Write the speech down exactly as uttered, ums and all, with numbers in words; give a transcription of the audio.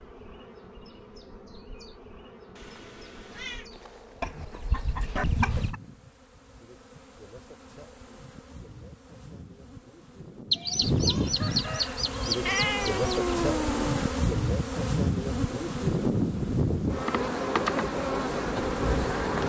(no speech)